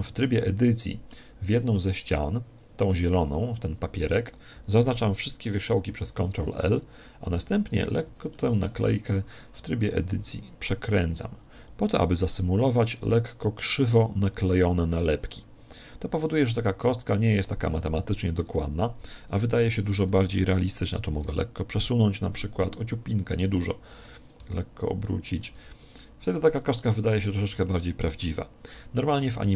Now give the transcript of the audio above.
W trybie edycji w jedną ze ścian, tą zieloną, w ten papierek, zaznaczam wszystkie wierzchołki przez Ctrl-L, a następnie lekko tę naklejkę w trybie edycji przekręcam, po to, aby zasymulować lekko krzywo naklejone nalepki. To powoduje, że taka kostka nie jest taka matematycznie dokładna, a wydaje się dużo bardziej realistyczna. To mogę lekko przesunąć, na przykład o ciupinkę, niedużo, lekko obrócić. Wtedy taka kostka wydaje się troszeczkę bardziej prawdziwa. Normalnie w